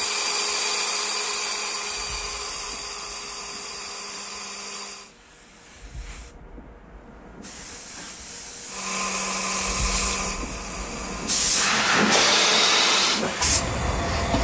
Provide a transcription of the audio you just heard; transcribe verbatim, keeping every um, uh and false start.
(no speech)